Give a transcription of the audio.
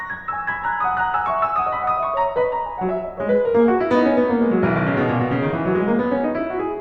(no speech)